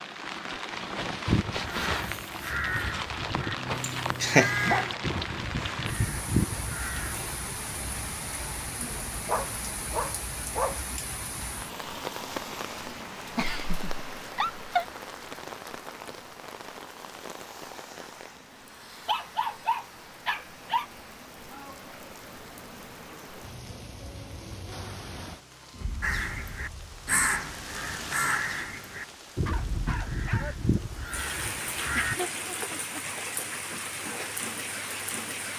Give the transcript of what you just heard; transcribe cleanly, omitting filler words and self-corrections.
(no speech)